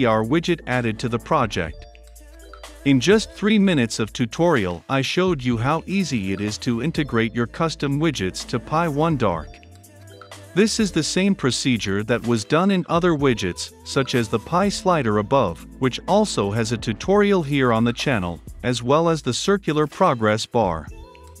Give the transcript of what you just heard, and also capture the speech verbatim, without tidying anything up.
R widget added to the project. In just three minutes of tutorial, I showed you how easy it is to integrate your custom widgets to Pi one Dark. This is the same procedure that was done in other widgets, such as the Pi slider above, which also has a tutorial here on the channel, as well as the circular progress bar.